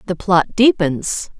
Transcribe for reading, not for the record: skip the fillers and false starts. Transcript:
The plot deepens.